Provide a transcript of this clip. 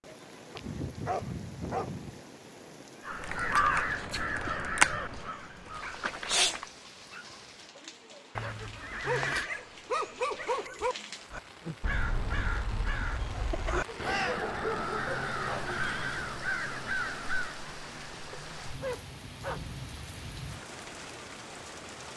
(no speech)